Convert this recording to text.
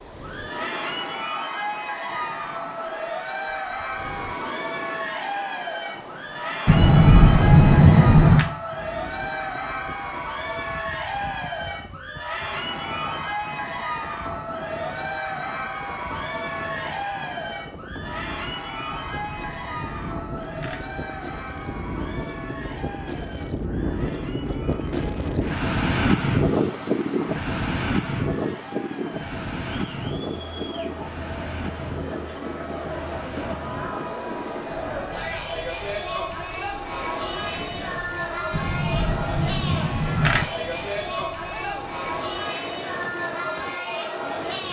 (no speech)